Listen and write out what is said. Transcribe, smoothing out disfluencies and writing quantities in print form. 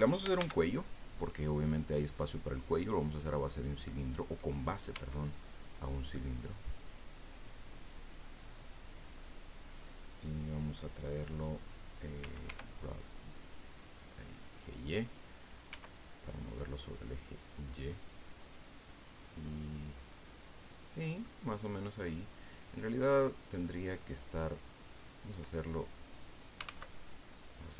Vamos a hacer un cuello, porque obviamente hay espacio para el cuello. Lo vamos a hacer a base de un cilindro, o con base, perdón, a un cilindro. Y vamos a traerlo el eje Y, para moverlo sobre el eje Y. Y sí, más o menos ahí. En realidad tendría que estar, vamos a hacerlo